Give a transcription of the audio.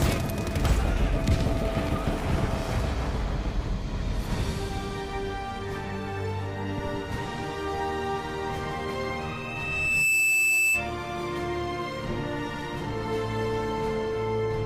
(no speech)